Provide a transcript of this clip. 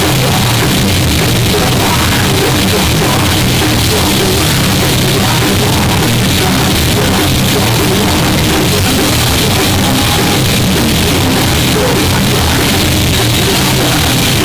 (no speech)